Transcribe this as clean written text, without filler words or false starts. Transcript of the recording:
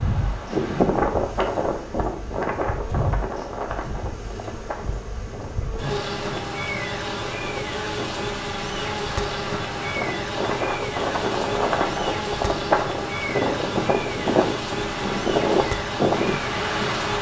(no speech)